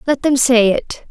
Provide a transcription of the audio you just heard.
Let them say it.